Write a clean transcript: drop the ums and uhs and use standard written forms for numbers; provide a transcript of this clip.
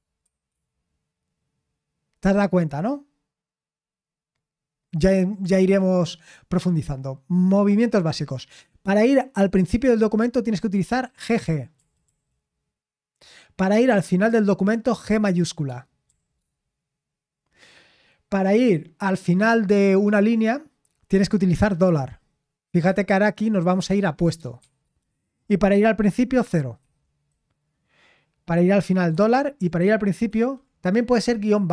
¿Te has dado cuenta, no? Ya iremos profundizando. Movimientos básicos. Para ir al principio del documento tienes que utilizar GG. Para ir al final del documento, G mayúscula. Para ir al final de una línea, tienes que utilizar $. Fíjate que ahora aquí nos vamos a ir a puesto. Y para ir al principio, 0. Para ir al final, $. Y para ir al principio, también puede ser guión bajo.